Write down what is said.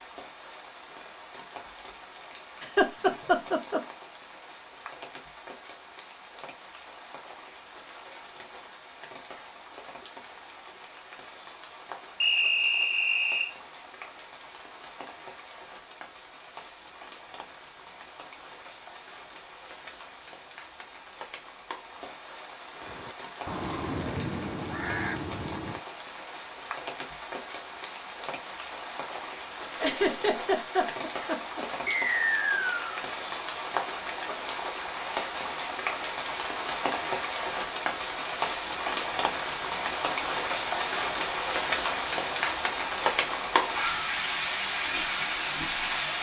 (no speech)